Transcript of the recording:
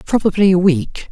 Probably a week.